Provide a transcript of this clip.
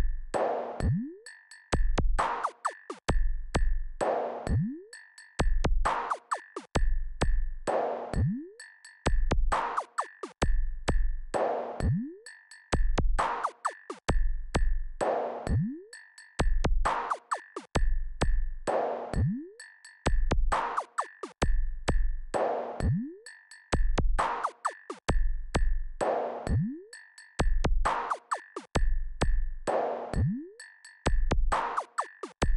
(no speech)